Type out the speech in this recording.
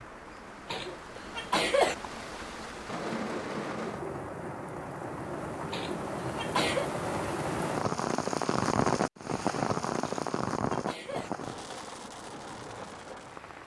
(no speech)